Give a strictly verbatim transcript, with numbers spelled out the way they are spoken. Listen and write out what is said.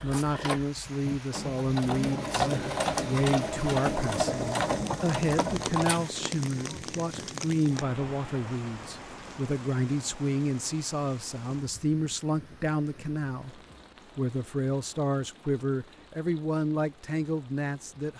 Monotonously, the solemn leaves waved to our passing. Ahead, the canal shimmered, blotched green by the water weeds. With a grinding swing and seesaw of sound, the steamer slunk down the canal, where the frail stars quiver, every one like tangled gnats that